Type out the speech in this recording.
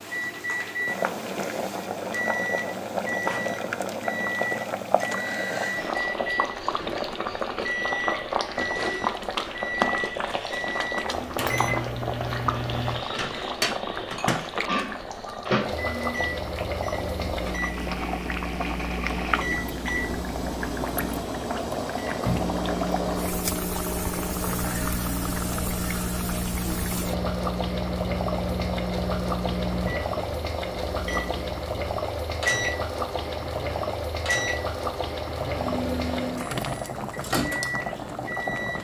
(no speech)